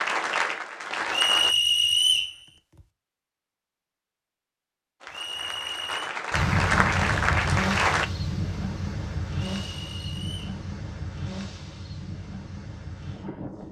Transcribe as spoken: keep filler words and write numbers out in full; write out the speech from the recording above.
(no speech)